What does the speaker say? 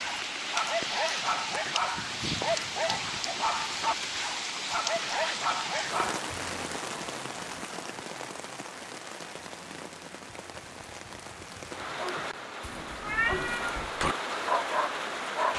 (no speech)